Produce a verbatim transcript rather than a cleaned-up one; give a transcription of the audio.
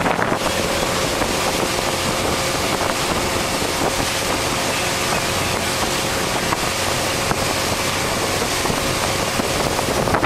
(no speech)